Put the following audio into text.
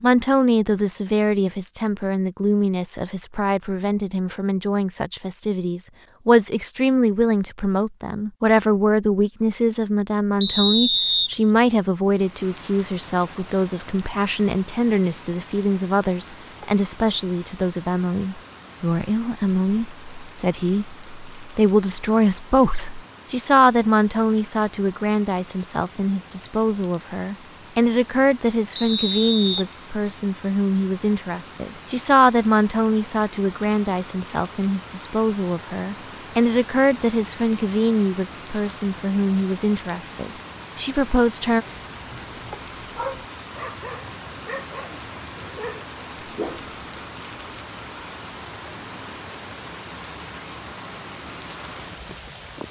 Montoni, though the severity of his temper and the gloominess of his pride prevented him from enjoying such festivities, was extremely willing to promote them. Whatever were the weaknesses of Madame Montoni, she might have avoided to accuse herself with those of compassion and tenderness to the feelings of others, and especially to those of Emily. "You are ill, Emily," said he. "They will destroy us both." She saw that Montoni sought to aggrandize himself in his disposal of her, and it occurred that his friend Cavigni was the person for whom he was interested. She proposed terms.